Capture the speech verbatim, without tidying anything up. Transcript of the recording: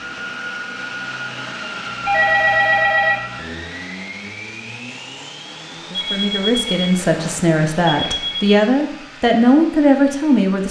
Just for me to risk it in such a snare as that. The other, that no one could ever tell me where the